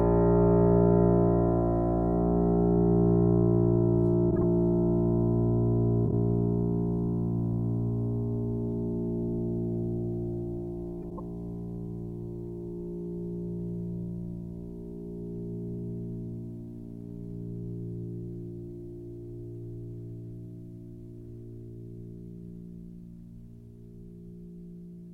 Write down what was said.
(no speech)